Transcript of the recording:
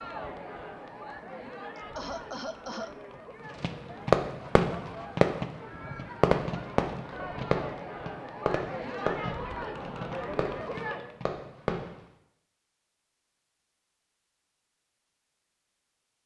(no speech)